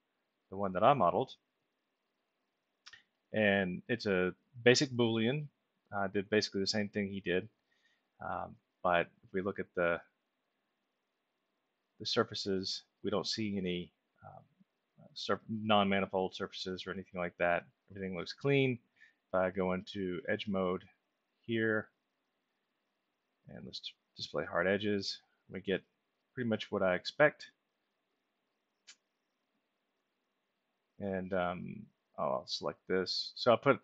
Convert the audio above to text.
the one that I modeled. And it's a basic Boolean. I did basically the same thing he did. But if we look at the surfaces, we don't see any non-manifold surfaces or anything like that. Everything looks clean. If I go into edge mode here, and let's display hard edges, we get pretty much what I expect. And I'll select this. So I put